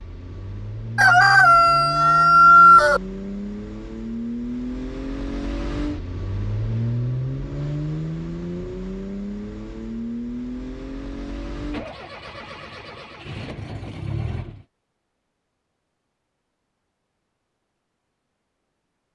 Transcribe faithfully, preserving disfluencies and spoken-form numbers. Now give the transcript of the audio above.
(no speech)